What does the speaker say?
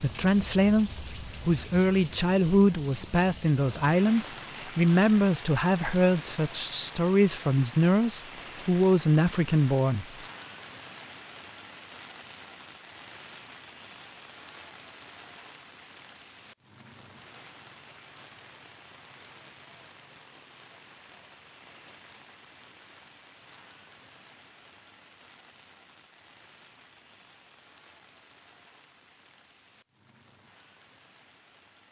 The translator, whose early childhood was passed in those islands, remembers to have heard such stories from his nurse, who was an African-born.